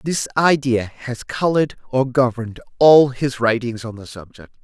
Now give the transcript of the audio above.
This idea has colored or governed all his writings on the subject.